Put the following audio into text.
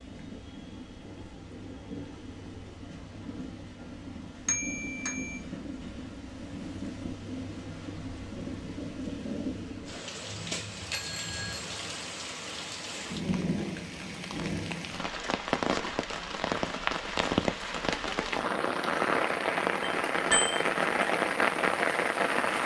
(no speech)